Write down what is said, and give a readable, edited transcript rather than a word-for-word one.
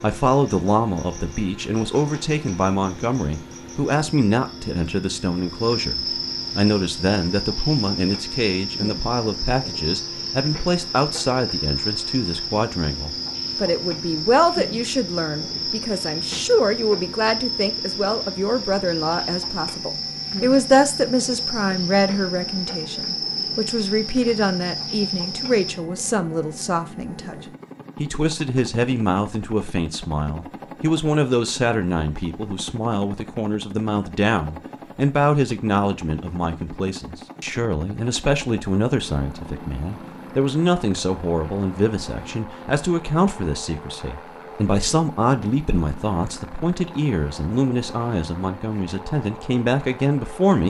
I followed the llama up the beach and was overtaken by Montgomery, who asked me not to enter the stone enclosure. I noticed then that the puma in its cage and the pile of packages had been placed outside the entrance to this quadrangle. But it would be well that you should learn, because I'm sure you will be glad to think as well of your brother-in-law as possible. It was thus that Mrs. Prime read her recantation, which was repeated on that evening to Rachel with some little softening touch. He twisted his heavy mouth into a faint smile. He was one of those saturnine people who smile with the corners of the mouth down, and bowed his acknowledgment of my complacence. Surely, and especially to another scientific man, there was nothing so horrible in vivisection as to account for this secrecy, and by some odd leap in my thoughts, the pointed ears and luminous eyes of Montgomery's attendant came back again before me